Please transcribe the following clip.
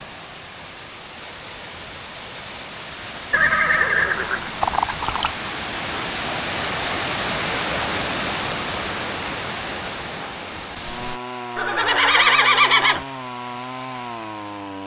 (no speech)